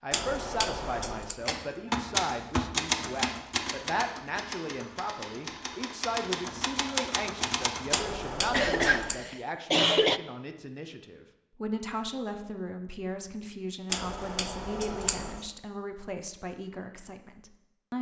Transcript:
I first satisfied myself that each side wished me to act, but that, naturally and properly, each side was exceedingly anxious that the other should not believe that the action was taken on its initiative. When Natasha left the room, Pierre's confusion and awkwardness immediately vanished and were replaced by eager excitement.